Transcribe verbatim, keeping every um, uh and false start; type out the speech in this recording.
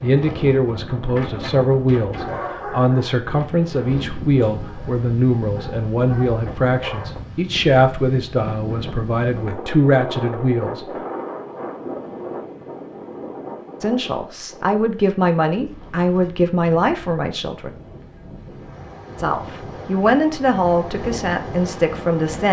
The indicator was composed of several wheels. On the circumference of each wheel were the numerals, and one wheel had fractions. Each shaft with its dial was provided with two ratcheted wheels. Essentials. I would give my money. I would give my life for my children. Self. He went into the hall, took his hat and stick from the stand.